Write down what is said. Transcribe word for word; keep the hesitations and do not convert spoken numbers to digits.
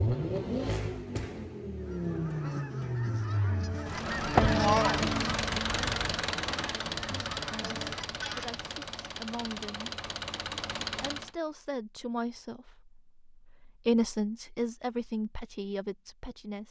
Among them, and still said to myself, innocence is everything petty of its pettiness,